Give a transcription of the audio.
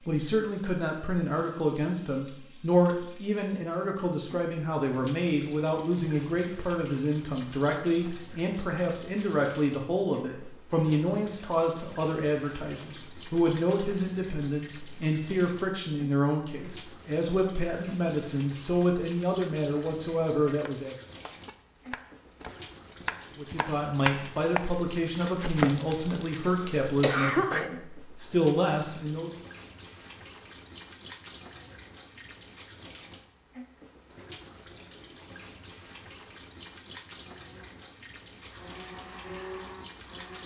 Well, he certainly could not print an article against them, nor even an article describing how they were made, without losing a great part of his income directly, and perhaps indirectly the whole of it, from the annoyance caused to other advertisers, who would note his independence and fear friction in their own case. As with patent medicines, so with any other matter whatsoever that was advertised, which he thought might, by their publication of opinion, ultimately hurt capitalism as a whole. Still less, in those